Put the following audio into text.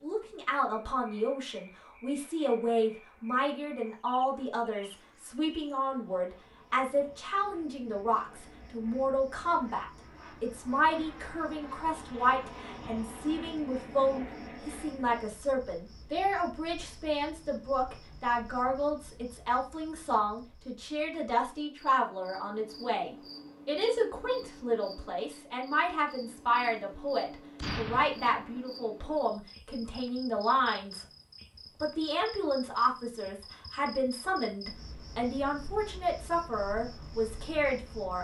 Looking out upon the ocean, we see a wave mightier than all the others, sweeping onward as if challenging the rocks to mortal combat. Its mighty curving crest white and seething with foam, hissing like a serpent. There a bridge spans the brook that gargles its elfling song to cheer the dusty traveler on its way. It is a quaint little place and might have inspired the poet to write that beautiful poem containing the lines. But the ambulance officers had been summoned, and the unfortunate sufferer was cared for